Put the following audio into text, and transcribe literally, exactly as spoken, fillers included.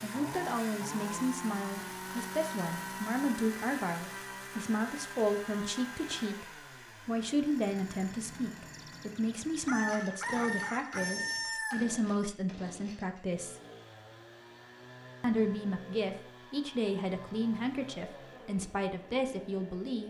The book that always makes me smile is this one, Marmaduke Argyle. His mouth is full from cheek to cheek. Why should he then attempt to speak? It makes me smile, but still the fact is, it is a most unpleasant practice. Under B. McGiff, each day had a clean handkerchief. In spite of this, if you'll believe,